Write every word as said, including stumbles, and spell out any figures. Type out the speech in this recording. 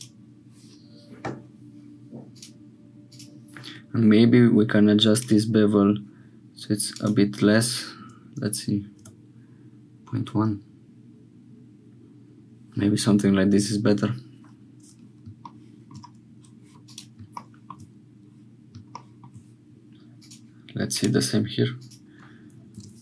And maybe we can adjust this bevel so it's a bit less. Let's see, zero point one. Maybe something like this is better. Let's see the same here.